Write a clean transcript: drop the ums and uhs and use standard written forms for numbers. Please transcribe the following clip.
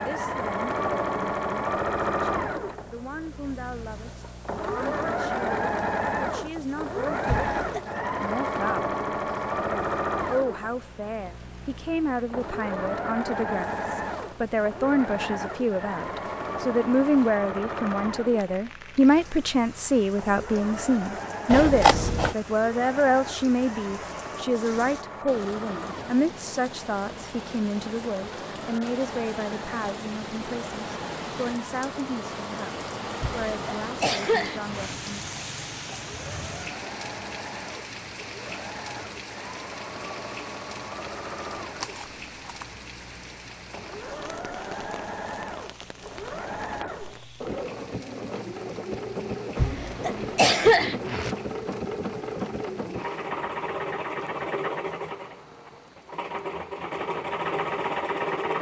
This then, the one whom thou lovest, long hath she lived, but she is not old to look at, nor foul. Oh, how fair! He came out of the pine wood unto the grass, but there were thorn bushes a few about, so that moving warily from one to the other, he might perchance see without being seen. Know this, that whatever else she may be, she is a right holy woman. Amidst such thoughts he came into the wood, and made his way by the paths and open places, going south and east of the house, where at the last gate lived John Wilson.